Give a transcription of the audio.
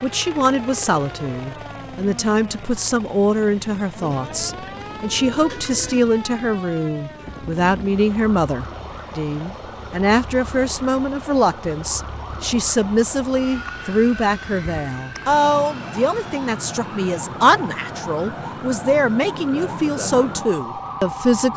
What she wanted was solitude, and the time to put some order into her thoughts, and she hoped to steal into her room without meeting her mother, Dean, and after a first moment of reluctance, she submissively threw back her veil. Oh, the only thing that struck me as unnatural was their making you feel so too. The physical